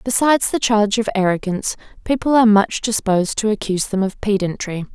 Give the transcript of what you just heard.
Besides the charge of arrogance, people are much disposed to accuse them of pedantry.